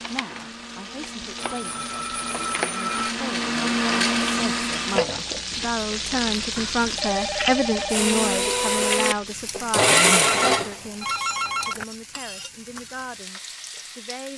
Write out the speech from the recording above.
Now, I hasten to explain myself to you. Darrell turned to confront her, evidently annoyed at having allowed a surprise to him. With them on the terrace and in the gardens. Gervais